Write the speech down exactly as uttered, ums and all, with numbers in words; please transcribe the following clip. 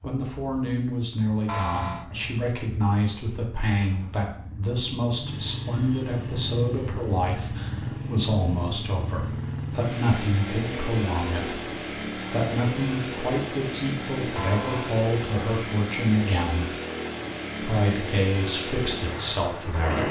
When the forenoon was nearly gone, she recognized with a pang that this most splendid episode of her life was almost over, that nothing could prolong it, that nothing quite its equal could ever fall to her fortune again. Pride gazed fixed itself there.